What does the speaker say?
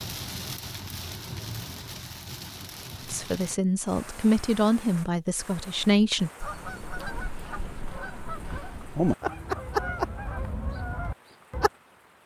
For this insult committed on him by the Scottish nation. Oh my.